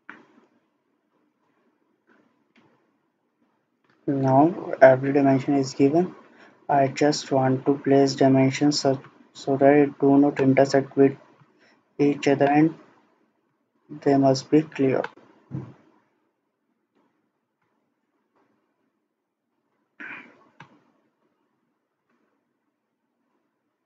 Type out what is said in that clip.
Now every dimension is given. I just want to place dimensions so that it do not intersect with each other and they must be clear.